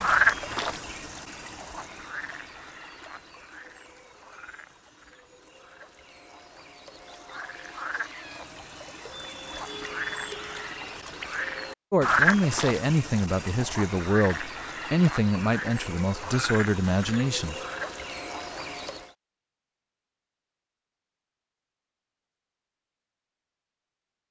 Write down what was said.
In short, one may say anything about the history of the world, anything that might enter the most disordered imagination.